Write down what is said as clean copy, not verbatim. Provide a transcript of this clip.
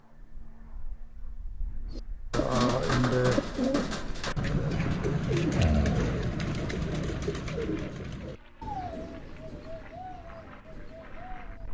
(no speech)